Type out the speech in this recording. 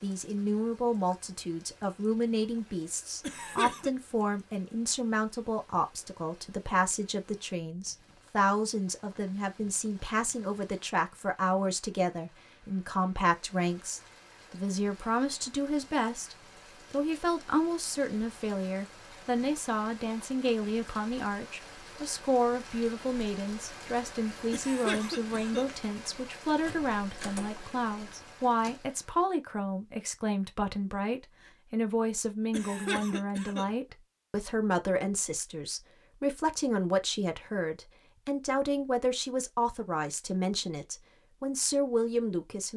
these innumerable multitudes of ruminating beasts often form an insurmountable obstacle to the passage of the trains. Thousands of them have been seen passing over the track for hours together in compact ranks. The vizier promised to do his best, though he felt almost certain of failure. Then they saw, dancing gaily upon the arch, a score of beautiful maidens, dressed in fleecy robes of rainbow tints which fluttered around them like clouds. "Why, it's Polychrome!" exclaimed Button-Bright, in a voice of mingled wonder and delight. With her mother and sisters, reflecting on what she had heard, and doubting whether she was authorized to mention it, when Sir William Lucas